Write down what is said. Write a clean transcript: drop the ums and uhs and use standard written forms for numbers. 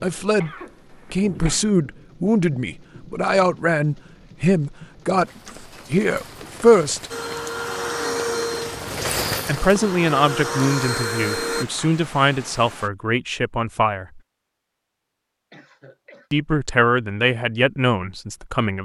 I fled. Cain pursued, wounded me, but I outran him, got here first. And presently an object loomed into view, which soon defined itself for a great ship on fire. Deeper terror than they had yet known since the coming of